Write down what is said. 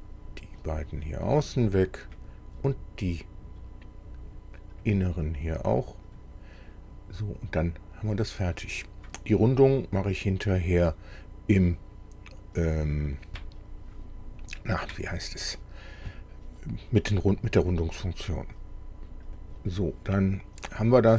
Die beiden hier außen weg und die inneren hier auch. So, und dann haben wir das fertig. Die Rundung mache ich hinterher im, wie heißt es? Mit der Rundungsfunktion. So, dann haben wir das.